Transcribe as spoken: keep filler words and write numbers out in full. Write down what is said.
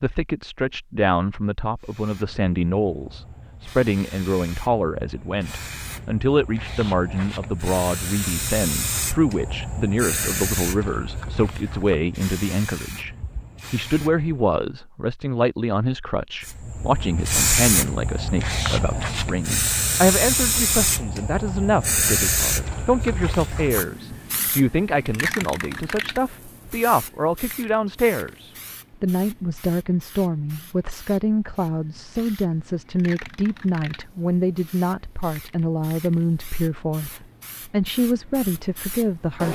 The thicket stretched down from the top of one of the sandy knolls, spreading and growing taller as it went, until it reached the margin of the broad, reedy fen, through which the nearest of the little rivers soaked its way into the anchorage. He stood where he was, resting lightly on his crutch, watching his companion like a snake about to spring. "I have answered your questions, and that is enough," said his father. "Don't give yourself airs. Do you think I can listen all day to such stuff? Be off, or I'll kick you downstairs." The night was dark and stormy, with scudding clouds so dense as to make deep night when they did not part and allow the moon to peer forth, and she was ready to forgive the harsh